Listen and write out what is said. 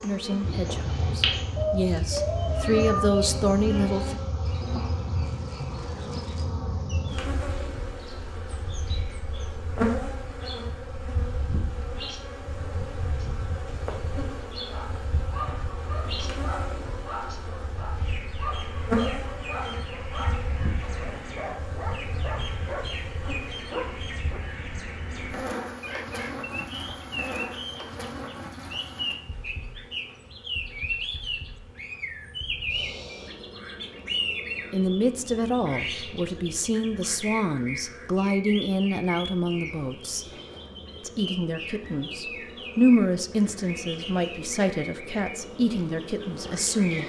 nursing hedgehogs. Yes, 3 of those thorny little In the midst of it all were to be seen the swans gliding in and out among the boats, eating their kittens. Numerous instances might be cited of cats eating their kittens as soon